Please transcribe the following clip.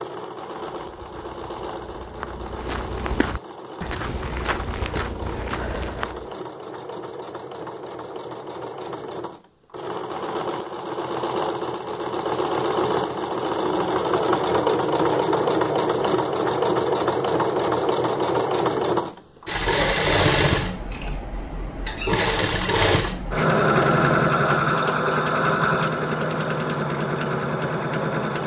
(no speech)